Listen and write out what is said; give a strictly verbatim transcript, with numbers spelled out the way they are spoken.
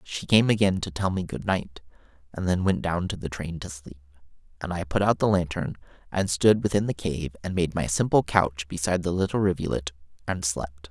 She came again to tell me good night, and then went down to the train to sleep, and I put out the lantern and stood within the cave and made my simple couch beside the little rivulet and slept.